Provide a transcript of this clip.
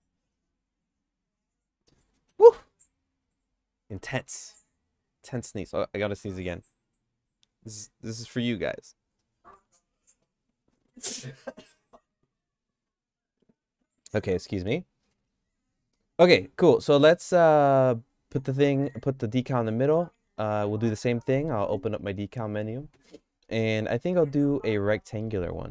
Woo! Intense. Intense sneeze. Oh, I gotta sneeze again. This is for you guys. Okay, excuse me. Okay, cool. So let's put the decal in the middle. We'll do the same thing. I'll open up my decal menu, and I think I'll do a rectangular one.